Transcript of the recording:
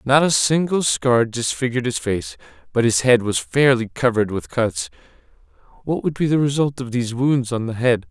Not a single scar disfigured his face, but his head was fairly covered with cuts. What would be the result of these wounds on the head?